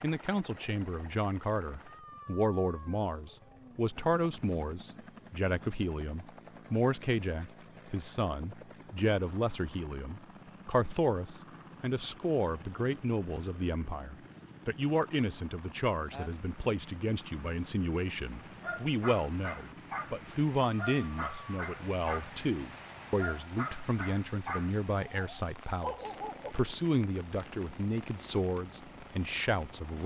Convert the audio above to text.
In the council chamber of John Carter, warlord of Mars, was Tardos Mors, Jeddak of Helium, Mors Kajak, his son, Jed of Lesser Helium, Carthoris, and a score of the great nobles of the Empire. That you are innocent of the charge that has been placed against you by insinuation, we well know, but Thuvan Din must know it well, too. Warriors leaped from the entrance of a nearby airsite palace, pursuing the abductor with naked swords and shouts of